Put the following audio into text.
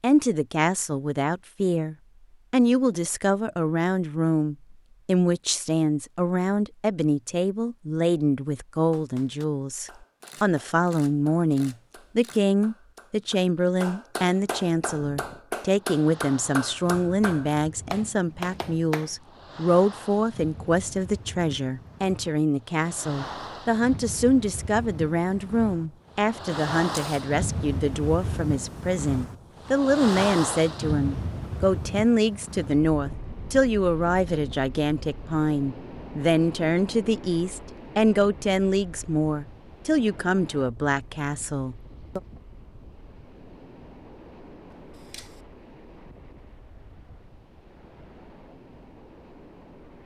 Enter the castle without fear, and you will discover a round room in which stands a round ebony table laden with gold and jewels. On the following morning, the king, the chamberlain, and the chancellor, taking with them some strong linen bags and some pack mules, rode forth in quest of the treasure. Entering the castle, the hunter soon discovered the round room. After the hunter had rescued the dwarf from his prison, the little man said to him, "Go 10 leagues to the north till you arrive at a gigantic pine. Then turn to the east and go 10 leagues more till you come to a black castle.